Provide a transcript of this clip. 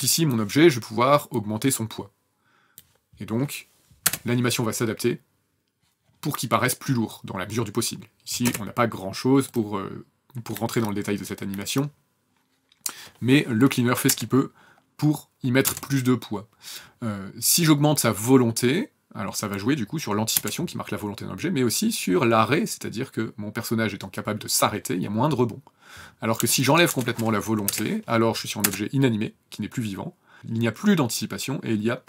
Ici, mon objet, je vais pouvoir augmenter son poids. Et donc, l'animation va s'adapter pour qu'il paraisse plus lourd, dans la mesure du possible. Ici, on n'a pas grand-chose pour rentrer dans le détail de cette animation, mais le cleaner fait ce qu'il peut pour y mettre plus de poids. Si j'augmente sa volonté, alors ça va jouer du coup sur l'anticipation qui marque la volonté d'un objet, mais aussi sur l'arrêt, c'est-à-dire que mon personnage étant capable de s'arrêter, il y a moins de rebond. Alors que si j'enlève complètement la volonté, alors je suis sur un objet inanimé, qui n'est plus vivant, il n'y a plus d'anticipation et il y a